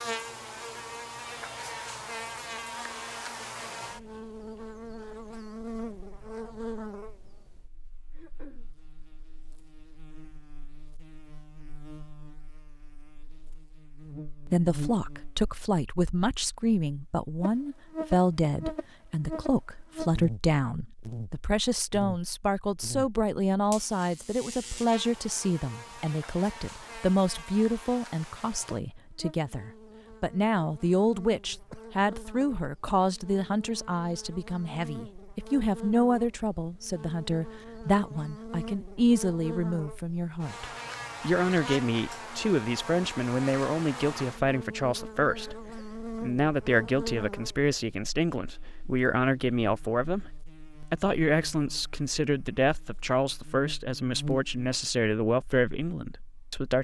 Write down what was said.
Then the flock took flight with much screaming, but one fell dead, and the cloak fluttered down. The precious stones sparkled so brightly on all sides that it was a pleasure to see them, and they collected the most beautiful and costly together. But now the old witch had through her caused the hunter's eyes to become heavy. "If you have no other trouble," said the hunter, "that one I can easily remove from your heart." "Your Honor gave me 2 of these Frenchmen when they were only guilty of fighting for Charles I. Now that they are guilty of a conspiracy against England, will Your Honor give me all 4 of them? I thought Your Excellence considered the death of Charles I as a misfortune necessary to the welfare of England." With